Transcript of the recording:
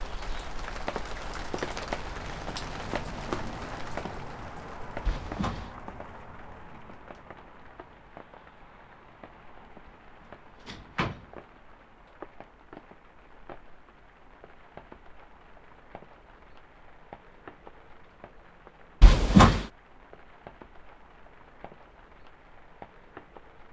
(no speech)